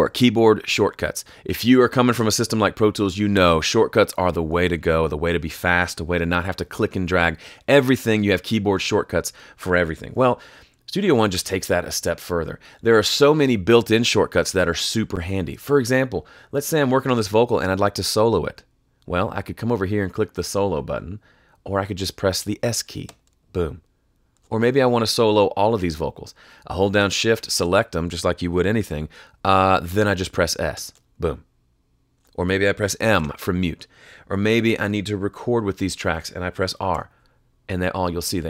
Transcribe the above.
or keyboard shortcuts. If you are coming from a system like Pro Tools, you know shortcuts are the way to go, the way to be fast, the way to not have to click and drag everything. You have keyboard shortcuts for everything. Well, Studio One just takes that a step further. There are so many built-in shortcuts that are super handy. For example, let's say I'm working on this vocal and I'd like to solo it. Well, I could come over here and click the solo button, or I could just press the S key. Boom. Or maybe I want to solo all of these vocals. I hold down Shift, select them just like you would anything, then I just press S. Boom. Or maybe I press M for mute. Or maybe I need to record with these tracks and I press R. And you'll see they